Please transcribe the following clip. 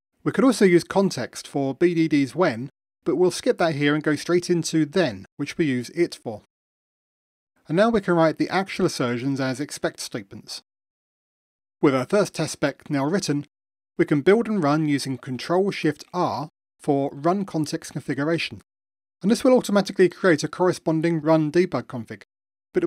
We could also use context for BDD's when, but we'll skip that here and go straight into then, which we use it for. And now we can write the actual assertions as expect statements. With our first test spec now written, we can build and run using Ctrl-Shift-R for Run Context Configuration. And this will automatically create a corresponding Run Debug config, but